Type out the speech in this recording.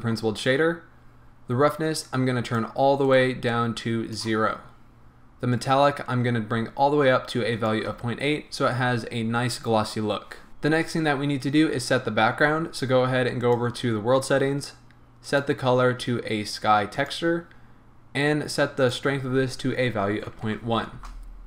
principled shader. The roughness, I'm going to turn all the way down to 0. The metallic, I'm going to bring all the way up to a value of 0.8 so it has a nice glossy look. The next thing that we need to do is set the background, so go ahead and go over to the world settings, set the color to a sky texture, and set the strength of this to a value of 0.1.